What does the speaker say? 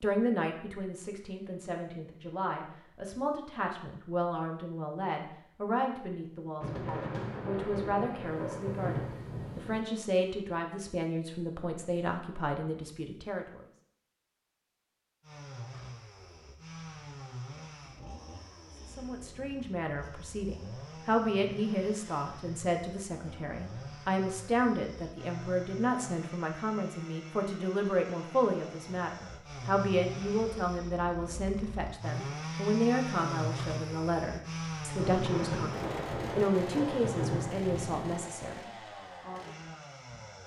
During the night between the 16th and 17th of July, a small detachment, well armed and well led, arrived beneath the walls of Paris, which was rather carelessly guarded. The French essayed to drive the Spaniards from the points they had occupied in the disputed territories. It's a somewhat strange manner of proceeding. Howbeit he hid his thought, and said to the secretary, "I am astounded that the Emperor did not send for my comrades and me for to deliberate more fully of this matter. Howbeit you will tell him that I will send to fetch them, and when they are come I will show them the letter." So the duchy was conquered. In only 2 cases was any assault necessary.